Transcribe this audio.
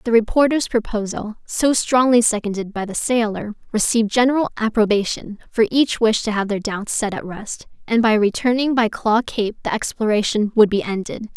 The reporter's proposal, so strongly seconded by the sailor, received general approbation, for each wished to have their doubts set at rest, and by returning by Claw Cape the exploration would be ended.